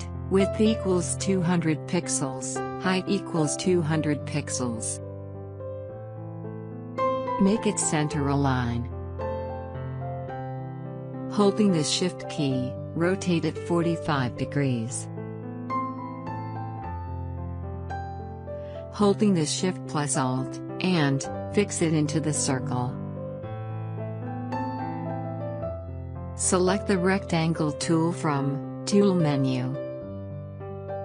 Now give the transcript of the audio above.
Width equals 200 pixels, height equals 200 pixels. Make it center align. Holding the Shift key, rotate it 45 degrees. Holding the Shift plus Alt, and fix it into the circle. Select the Rectangle tool from Tool menu.